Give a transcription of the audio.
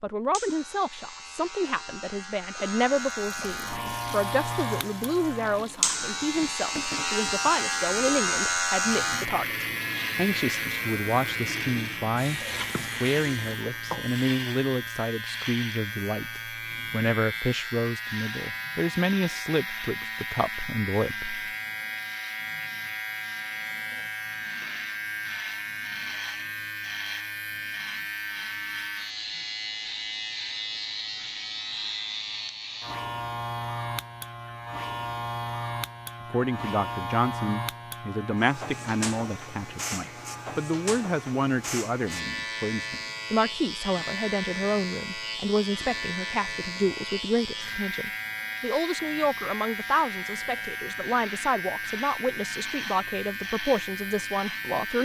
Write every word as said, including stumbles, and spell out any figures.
But when Robin himself shot, something happened that his band had never before seen. For a gust of wind blew his arrow aside, and he himself, who was the finest bowman in England, had missed the target. Anxious that she would watch the scheme fly, squaring her lips and emitting little excited screams of delight whenever a fish rose to nibble, there's many a slip twixt the cup and the lip. According to Doctor Johnson, is a domestic animal that catches mice. But the word has one or two other meanings, for instance. The Marquise, however, had entered her own room, and was inspecting her casket of jewels with the greatest attention. The oldest New Yorker among the thousands of spectators that lined the sidewalks had not witnessed a street blockade of the proportions of this one, while through